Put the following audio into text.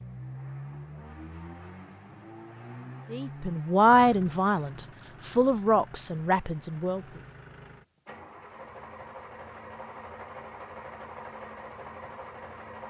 Deep and wide and violent, full of rocks and rapids and whirlpools.